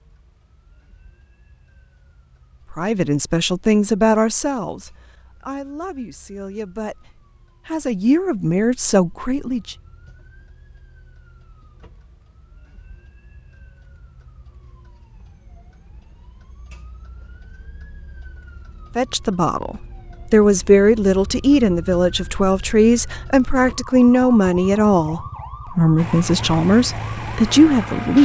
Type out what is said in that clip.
Private and special things about ourselves. I love you, Celia, but has a year of marriage so greatly Fetch the bottle. There was very little to eat in the village of 12 Trees, and practically no money at all, murmured Mrs. Chalmers. Did you have the